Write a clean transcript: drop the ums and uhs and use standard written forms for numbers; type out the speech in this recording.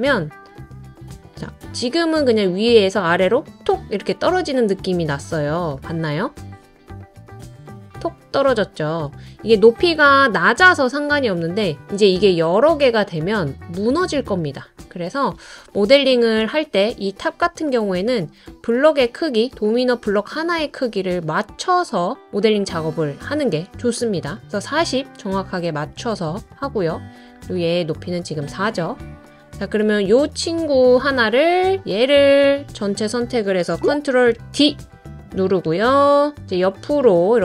자, 지금은 그냥 위에서 아래로 톡 이렇게 떨어지는 느낌이 났어요. 봤나요? 톡 떨어졌죠. 이게 높이가 낮아서 상관이 없는데 이제 이게 여러 개가 되면 무너질 겁니다. 그래서 모델링을 할 때 이 탑 같은 경우에는 블럭의 크기, 도미노 블럭 하나의 크기를 맞춰서 모델링 작업을 하는 게 좋습니다. 그래서 40 정확하게 맞춰서 하고요. 그리고 얘의 높이는 지금 4죠. 자, 그러면 요 친구 하나를 얘를 전체 선택을 해서 컨트롤 D 누르고요. 이제 옆으로